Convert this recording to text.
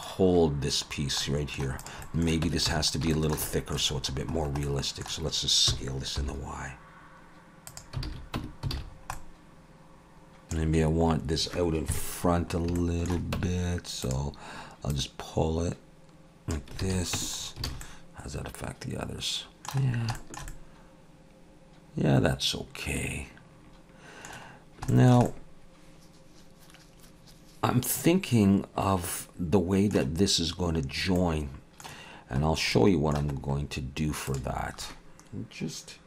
hold this piece right here. Maybe this has to be a little thicker so it's a bit more realistic. So let's just scale this in the Y. Maybe I want this out in front a little bit, so I'll just pull it like this. How does that affect the others? Yeah, that's okay. Now, I'm thinking of the way that this is going to join, and I'll show you what I'm going to do for that. Just